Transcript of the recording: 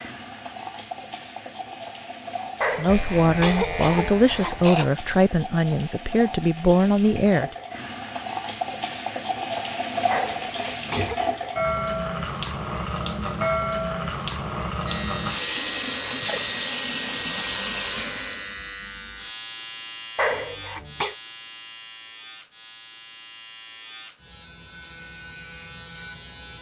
Mouth-watering, while the delicious odor of tripe and onions appeared to be borne on the air.